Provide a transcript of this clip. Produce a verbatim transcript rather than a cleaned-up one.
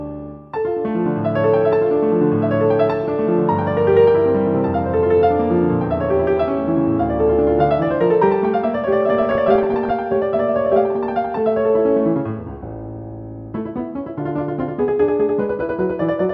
(no speech)